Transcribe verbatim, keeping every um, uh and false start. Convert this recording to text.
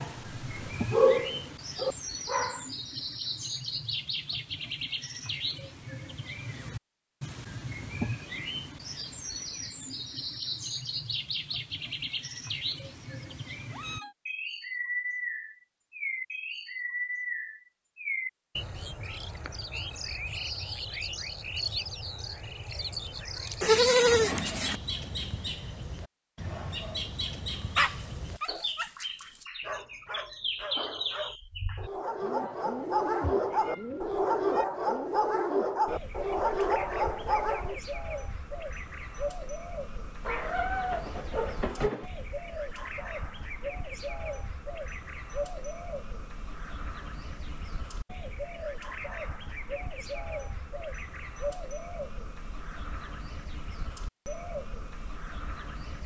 (no speech)